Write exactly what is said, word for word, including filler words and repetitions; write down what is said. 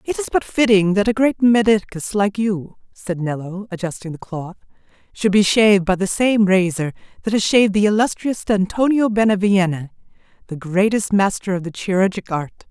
"It is but fitting that a great medicus like you," said Nello, adjusting the cloth, "should be shaved by the same razor that has shaved the illustrious Antonio Benevieni, the greatest master of the chirurgic art.